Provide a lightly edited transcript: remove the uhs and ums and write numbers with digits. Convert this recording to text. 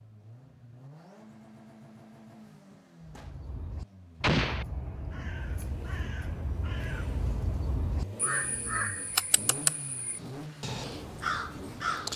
(no speech)